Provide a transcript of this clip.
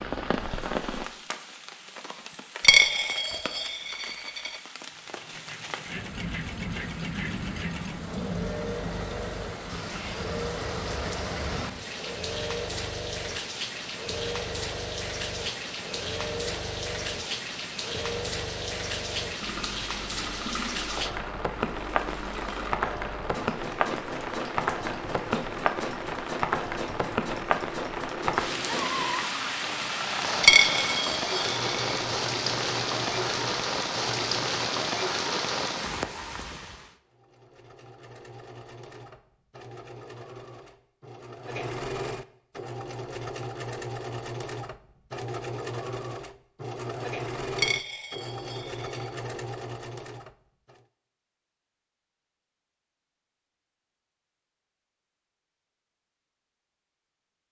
(no speech)